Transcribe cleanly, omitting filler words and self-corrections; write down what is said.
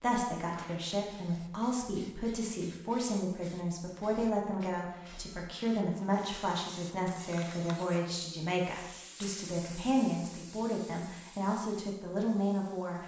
Thus they got to their ship, and with all speed put to sea, forcing the prisoners, before they let them go, to procure them as much flesh as was necessary for their voyage to Jamaica. As to their companions, they boarded them, and also took the little man of war,